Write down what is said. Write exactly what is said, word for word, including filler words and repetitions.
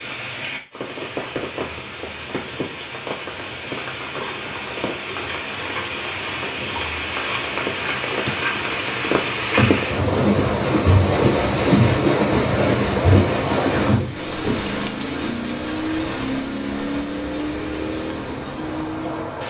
(no speech)